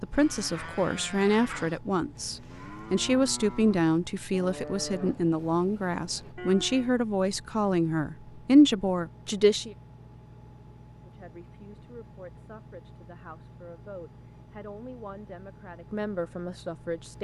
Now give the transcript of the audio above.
The princess, of course, ran after it at once, and she was stooping down to feel if it was hidden in the long grass when she heard a voice calling her. Ingeborg Judiciary, which had refused to report suffrage to the House for a vote, had only one Democratic member from a suffrage state.